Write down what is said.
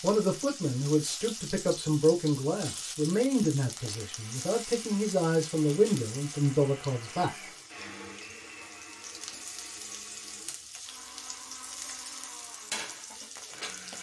One of the footmen, who had stooped to pick up some broken glass, remained in that position without taking his eyes from the window and from Dólokhov's back.